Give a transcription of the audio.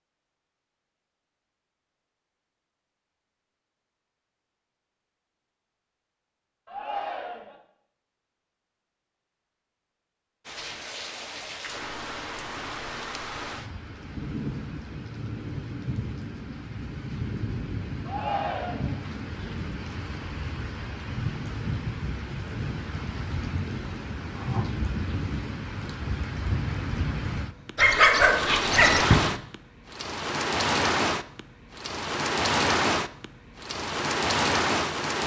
(no speech)